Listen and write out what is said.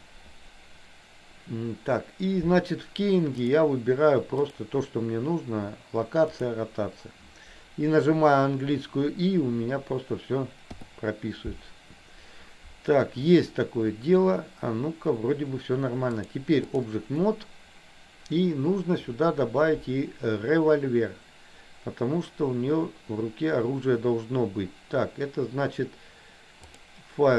Так, и значит в кейнге я выбираю просто то, что мне нужно. Локация, ротация. И нажимаю английскую «и», у меня просто все прописывается. Так, есть такое дело. А ну-ка, вроде бы все нормально. Теперь Object Mode. И нужно сюда добавить и револьвер. Потому что у нее в руке оружие должно быть. Так, это значит файл